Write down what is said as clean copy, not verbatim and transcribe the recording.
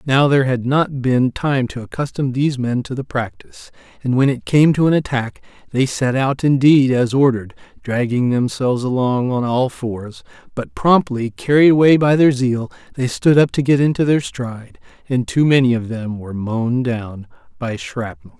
Now there had not been time to accustom these men to the practice, and when it came to an attack, they set out indeed as ordered, dragging themselves along on all fours, but promptly, carried away by their zeal, they stood up to get into their stride, and too many of them were mown down by shrapnel.